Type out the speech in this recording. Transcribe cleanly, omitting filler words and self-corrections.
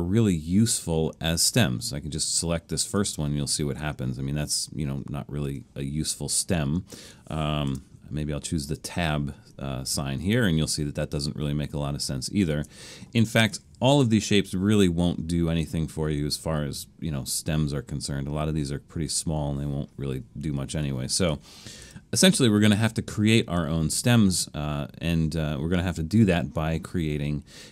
really useful as stems. I can just select this first one and you'll see what happens. I mean, that's, you know, not really a useful stem. Maybe I'll choose the tab sign here, and you'll see that that doesn't really make a lot of sense either. In fact, all of these shapes really won't do anything for you as far as, you know, stems are concerned. A lot of these are pretty small and they won't really do much anyway. So essentially we're going to have to create our own stems, and we're going to have to do that by creating